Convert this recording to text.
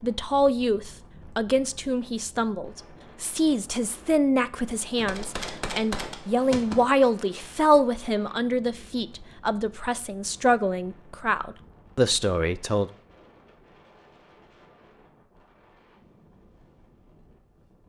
The tall youth, against whom he stumbled, seized his thin neck with his hands, and, yelling wildly, fell with him under the feet of the pressing, struggling crowd. The story told